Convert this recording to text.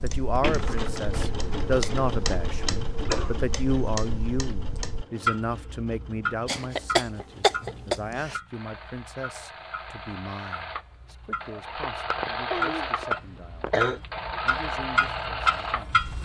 That you are a princess does not abash me, but that you are you is enough to make me doubt my sanity as I ask you, my princess, to be mine. As quickly as possible, we place the second dial.